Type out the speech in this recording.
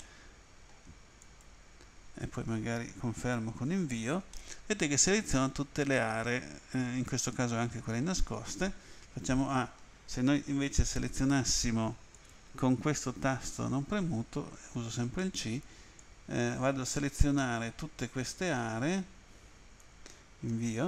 e poi magari confermo con invio. Vedete che seleziona tutte le aree, in questo caso anche quelle nascoste. Facciamo se noi invece selezionassimo con questo tasto non premuto, uso sempre il C, vado a selezionare tutte queste aree, invio,